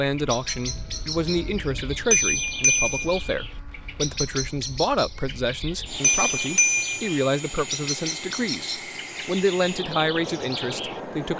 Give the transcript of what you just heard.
land at auction, it was in the interest of the treasury and the public welfare. When the patricians bought up possessions and property, they realized the purpose of the census decrees. When they lent at high rates of interest, they took